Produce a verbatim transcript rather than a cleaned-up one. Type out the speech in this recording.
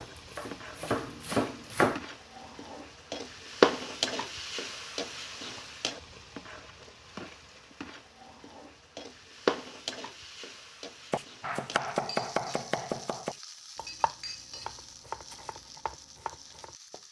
(no speech)